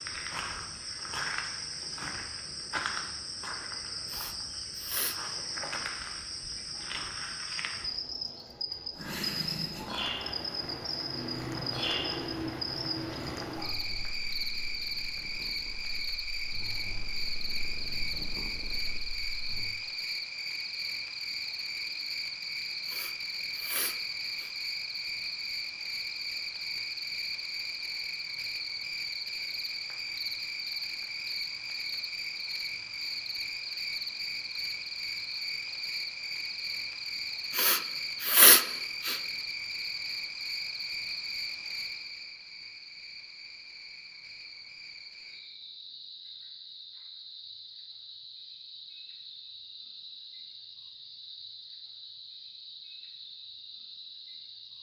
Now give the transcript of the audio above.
(no speech)